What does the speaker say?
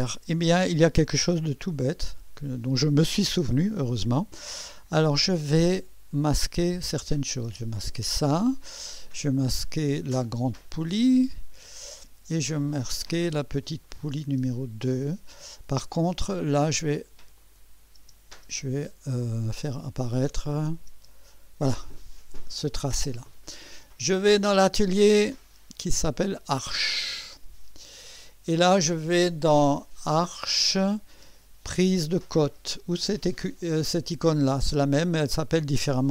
Eh bien, il y a quelque chose de tout bête, dont je me suis souvenu, heureusement. Alors, je vais masquer certaines choses. Je vais masquer ça, je vais masquer la grande poulie, et je vais masquer la petite poulie numéro 2. Par contre, là, je vais faire apparaître voilà, ce tracé-là. Je vais dans l'atelier qui s'appelle Arche. Et là, je vais dans Arche, prise de côte, où cette icône-là, c'est la même, mais elle s'appelle différemment.